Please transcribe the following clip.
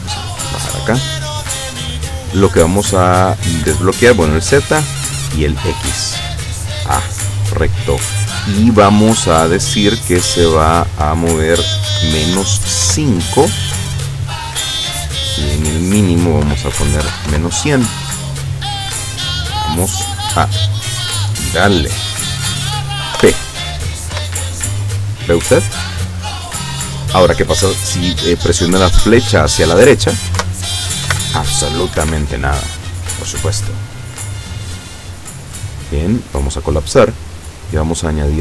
Bajar acá. Lo que vamos a desbloquear, bueno, el Z y el X. Correcto. Y vamos a decir que se va a mover -5. Y en el mínimo vamos a poner -100. Vamos a darle P. ¿Ve usted? Ahora, ¿qué pasa si presiona la flecha hacia la derecha? Absolutamente nada, por supuesto. Bien, vamos a colapsar y vamos a añadir